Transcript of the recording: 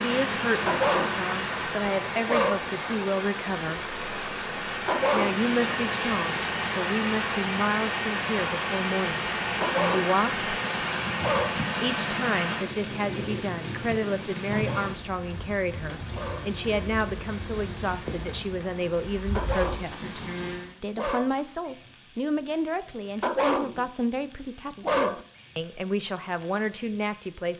He is hurt, Miss Armstrong, but I have every hope that he will recover. Now you must be strong, for we must be miles from here before morning. Can you walk?" Each time that this had to be done, Kreta lifted Mary Armstrong and carried her, and she had now become so exhausted that she was unable even to protest. "Dead upon my soul. Knew him again directly, and he seemed to have got some very pretty cattle too. And we shall have one or two nasty places